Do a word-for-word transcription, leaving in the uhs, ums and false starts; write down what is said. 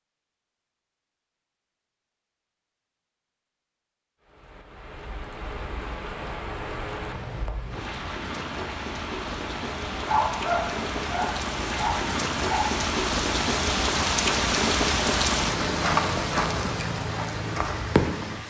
(no speech)